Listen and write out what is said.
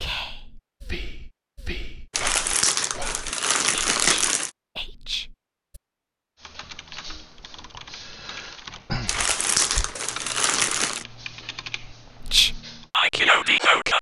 KVVYH. I killed the